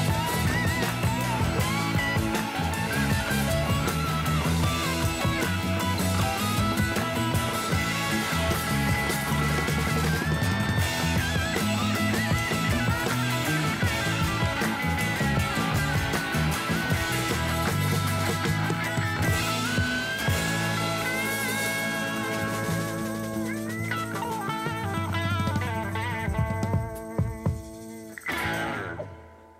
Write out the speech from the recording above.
(no speech)